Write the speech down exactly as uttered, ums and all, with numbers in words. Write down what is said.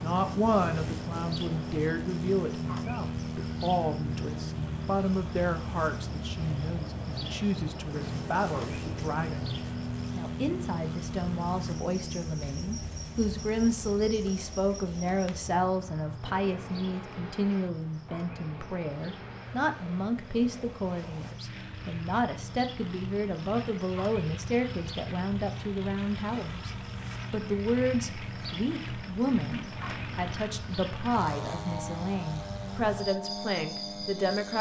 Not one of the clowns would have dared reveal it himself. They all rejoice in the bottom of their hearts that she knows it, and chooses to risk battle with the dragon. Now inside the stone walls of Oyster-le-Main, whose grim solidity spoke of narrow cells and of pious knees continually bent in prayer, not a monk paced the corridors, and not a step could be heard above or below in the staircase that wound up through the round towers. But the words, "weak woman," had touched the pride of Miss Elaine. President Planck, the Democrat